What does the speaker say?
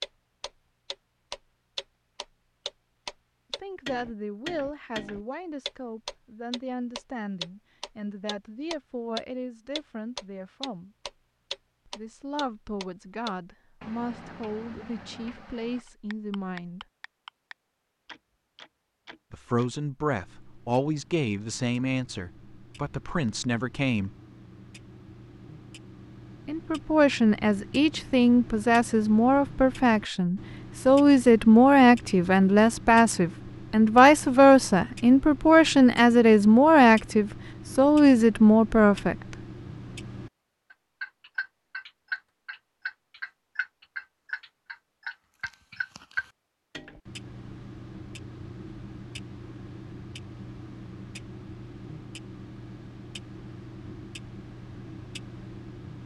Think that the will has a wider scope than the understanding, and that therefore it is different therefrom. This love towards God must hold the chief place in the mind. The frozen breath always gave the same answer, but the prince never came. In proportion as each thing possesses more of perfection, so is it more active and less passive, and vice versa. In proportion as it is more active, so is it more perfect.